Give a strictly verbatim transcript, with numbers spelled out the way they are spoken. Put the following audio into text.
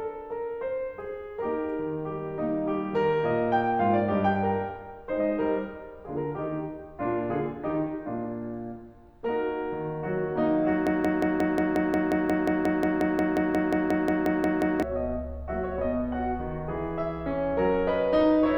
(no speech)